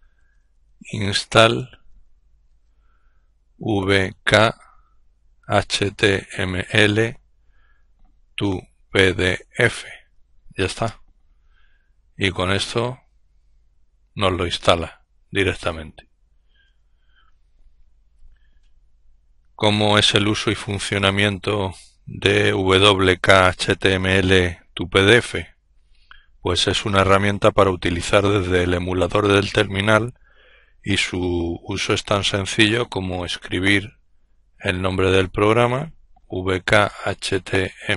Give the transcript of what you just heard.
install vk.html to pdf. Ya está. Y con esto nos lo instala directamente. ¿Cómo es el uso y funcionamiento de wk.html to pdf? Pues es una herramienta para utilizar desde el emulador del terminal y su uso es tan sencillo como escribir el nombre del programa, vk.html